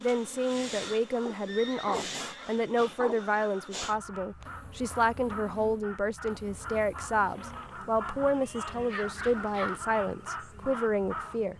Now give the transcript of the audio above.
Then, seeing that Wakem had ridden off, and that no further violence was possible, she slackened her hold and burst into hysteric sobs, while poor Mrs. Tulliver stood by in silence, quivering with fear.